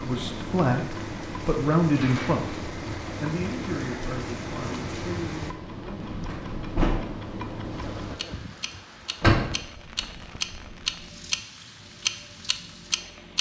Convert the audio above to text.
was flat but rounded in front, and the interior part of the car was